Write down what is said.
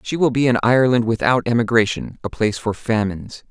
She will be in Ireland without emigration, a place for famines.